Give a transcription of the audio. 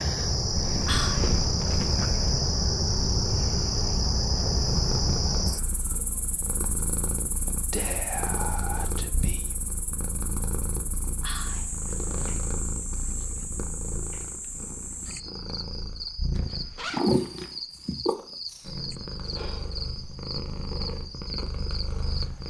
(no speech)